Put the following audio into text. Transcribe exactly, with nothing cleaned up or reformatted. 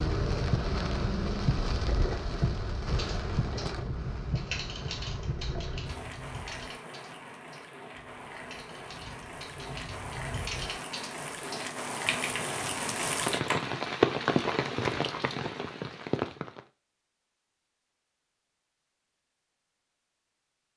(no speech)